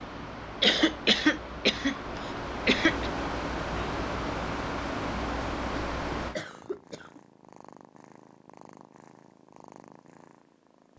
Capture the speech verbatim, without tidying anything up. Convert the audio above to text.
(no speech)